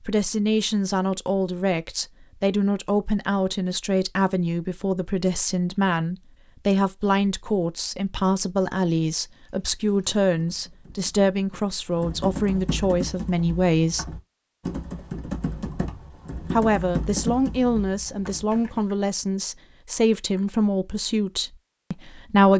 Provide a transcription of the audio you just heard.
Predestinations are not all direct, they do not open out in a straight avenue before the predestined man; they have blind courts, impassable alleys, obscure turns, disturbing cross roads offering the choice of many ways. However, this long illness and this long convalescence saved him from all pursuit. Now